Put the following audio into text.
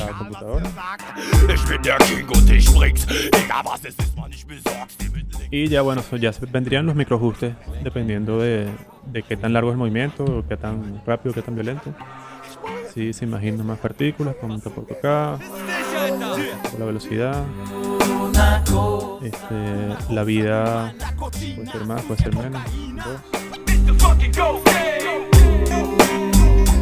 Y ya bueno, ya vendrían los microajustes dependiendo de qué tan largo es el movimiento, qué tan rápido, qué tan violento. Si se imaginan más partículas, aumenta por acá, por la velocidad, la vida puede ser más, puede ser menos.